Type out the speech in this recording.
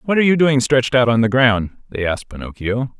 "What are you doing stretched out on the ground?" they asked Pinocchio.